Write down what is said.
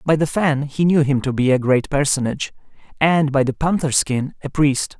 By the fan, he knew him to be a great personage, and by the panther skin, a priest.